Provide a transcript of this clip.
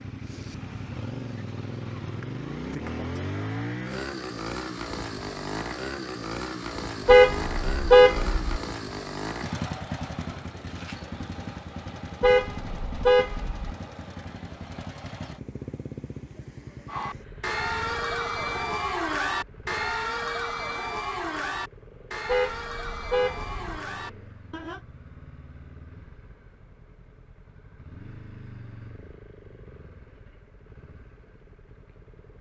(no speech)